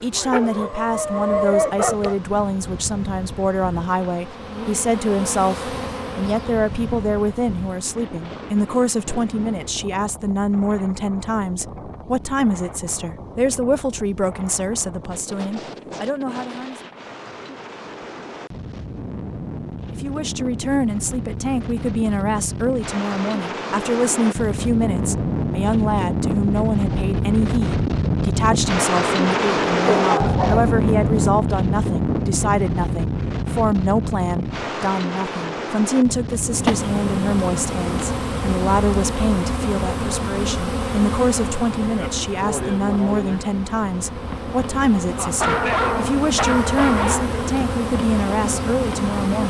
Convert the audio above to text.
Each time that he passed one of those isolated dwellings which sometimes border on the highway, he said to himself, "And yet there are people there within who are sleeping." In the course of 20 minutes, she asked the nun more than 10 times, "What time is it, sister?" "There's the whiffletree broken, sir," said the postilion. "I don't know how to harness it." "If you wish to return and sleep at Tank, we could be in Arras early tomorrow morning." After listening for a few minutes, a young lad, to whom no one had paid any heed, detached himself from the group and ran off. However, he had resolved on nothing, decided nothing, formed no plan, done nothing. Fantine took the sister's hand in her moist hands, and the latter was pained to feel that perspiration. In the course of 20 minutes, she asked the nun more than 10 times, "What time is it, sister?" "If you wish to return and sleep at Tank, we could be in Arras early tomorrow morning."